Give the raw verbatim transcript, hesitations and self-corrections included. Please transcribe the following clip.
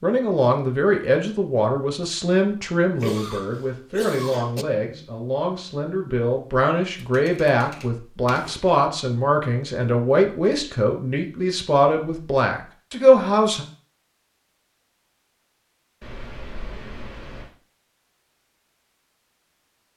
Running along the very edge of the water was a slim, trim little bird with fairly long legs, a long, slender bill, brownish gray back with black spots and markings, and a white waistcoat neatly spotted with black. To go house...